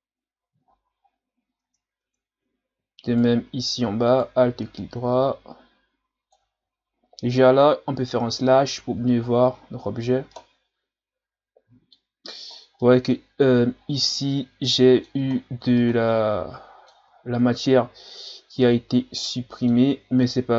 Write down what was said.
De même ici en bas, Alt et clic droit. Déjà là, on peut faire un slash pour mieux voir notre objet. Vous voyez que ici j'ai eu de la matière qui a été supprimée, mais c'est pas